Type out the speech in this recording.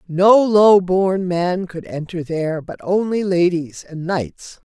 No low-born man could enter there, but only ladies and knights.